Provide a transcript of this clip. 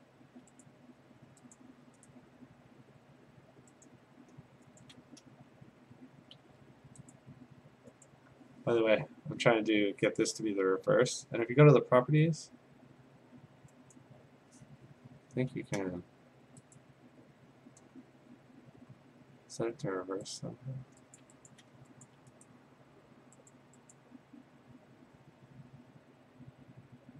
By the way, I'm trying to get this to be the reverse. And if you go to the properties, I think you can set it to reverse somehow.